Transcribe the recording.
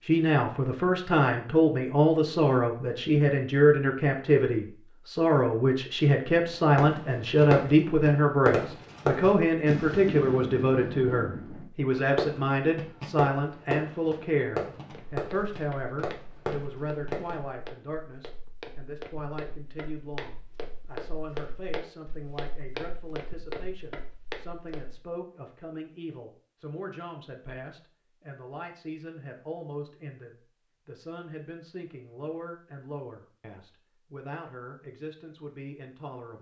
She now for the first time told me all the sorrow that she had endured in her captivity sorrow which she had kept silent and shut up deep within her breast. The Kohen in particular was devoted to her. He was absent minded, silent, and full of care. At first, however, there was rather twilight than darkness, and this twilight continued long. I saw in her face something like a dreadful anticipation, something that spoke of coming evil. Some more joms had passed, and the light season had almost ended. The sun had been sinking lower and lower. Without her, existence would be intolerable.